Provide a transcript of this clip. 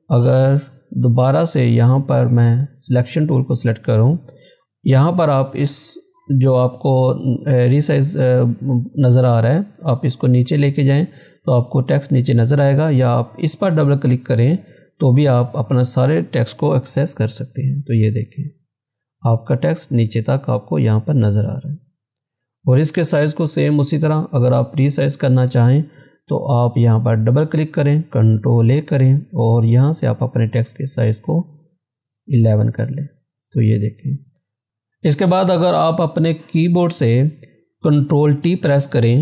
अगर दोबारा से यहाँ पर मैं सिलेक्शन टूल को सिलेक्ट करूँ, यहाँ पर आप इस जो आपको रीसाइज नज़र आ रहा है, आप इसको नीचे लेके जाएं तो आपको टेक्स्ट नीचे नज़र आएगा, या आप इस पर डबल क्लिक करें तो भी आप अपना सारे टेक्स्ट को एक्सेस कर सकते हैं। तो ये देखें, आपका टेक्स्ट नीचे तक आपको यहाँ पर नज़र आ रहा है। और इसके साइज़ को सेम उसी तरह अगर आप रीसाइज करना चाहें तो आप यहाँ पर डबल क्लिक करें, कंट्रोल A करें और यहाँ से आप अपने टेक्स्ट के साइज़ को 11 कर लें। तो ये देखें। इसके बाद अगर आप अपने कीबोर्ड से कंट्रोल T प्रेस करें